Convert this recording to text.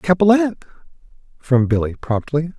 Capelette, from Billy promptly.